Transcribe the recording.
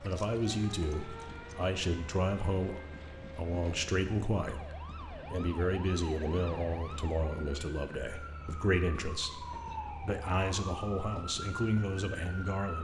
But if I was you two, I should drive home along straight and quiet, and be very busy in the mill all tomorrow, Mr. Loveday, with great interest. The eyes of the whole house, including those of Anne Garland,